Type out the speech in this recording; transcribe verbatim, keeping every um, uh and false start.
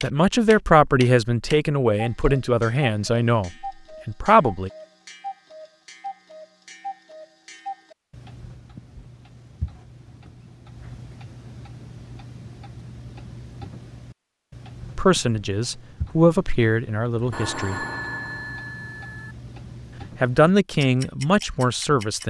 That much of their property has been taken away and put into other hands, I know, and probably personages who have appeared in our little history have done the king much more service than